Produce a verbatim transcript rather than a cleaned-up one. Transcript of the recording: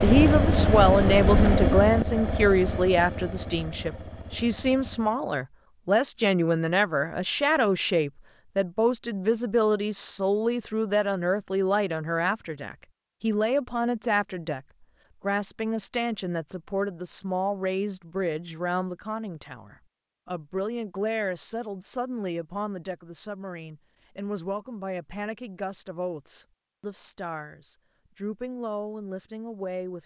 The heave of a swell enabled him to glance incuriously after the steamship. She seemed smaller, less genuine than ever, a shadow shape that boasted visibility solely through that unearthly light on her afterdeck. He lay upon its afterdeck, grasping a stanchion that supported the small raised bridge round the conning tower. A brilliant glare settled suddenly upon the deck of the submarine, and was welcomed by a panicky gust of oaths. Of stars, drooping low and lifting away with